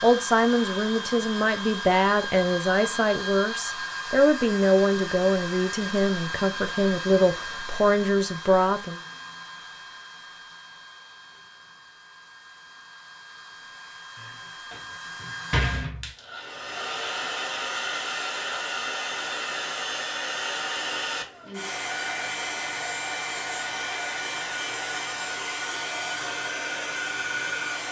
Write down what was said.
Old Simon's rheumatism might be bad and his eyesight worse. There would be no one to go and read to him and comfort him with little porringers of broth and